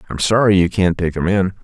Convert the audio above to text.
I'm sorry you can't take them in.